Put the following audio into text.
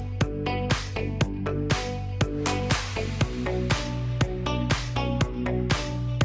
(no speech)